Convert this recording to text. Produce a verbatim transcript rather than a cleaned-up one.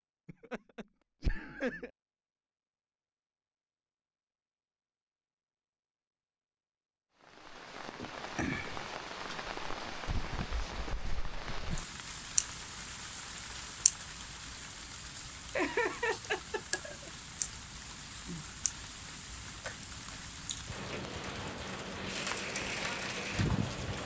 (no speech)